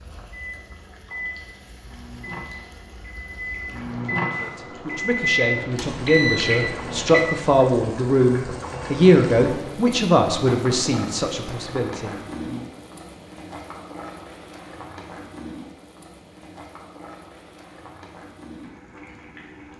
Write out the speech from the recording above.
which ricocheted from the top of the embouchure, struck the far wall of the room. A year ago, which of us would have received such a possibility?